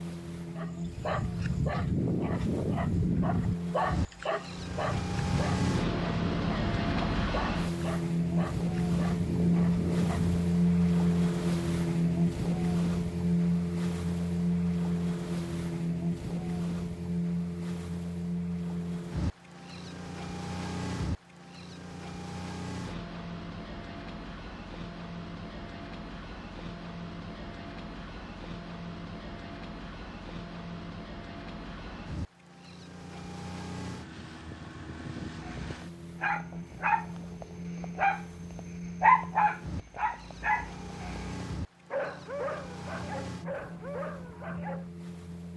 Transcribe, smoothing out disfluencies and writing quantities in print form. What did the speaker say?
(no speech)